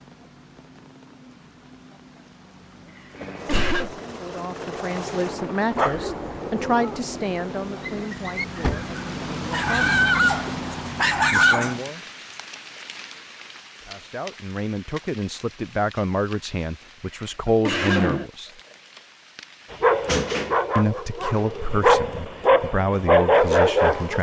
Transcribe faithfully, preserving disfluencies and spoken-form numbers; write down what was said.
Pulled off the translucent mattress and tried to stand on the clean white floor. Miss Langmore passed out, and Raymond took it and slipped it back on Margaret's hand, which was cold and nervous. Enough to kill a person. The brow of the old physician contracted.